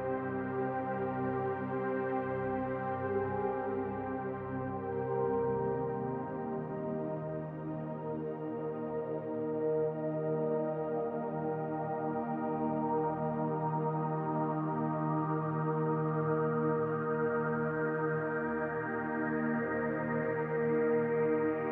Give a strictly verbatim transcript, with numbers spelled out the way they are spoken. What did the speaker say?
(no speech)